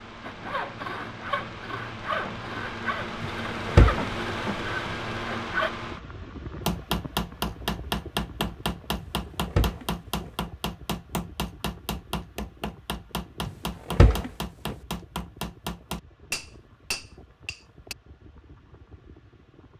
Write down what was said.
(no speech)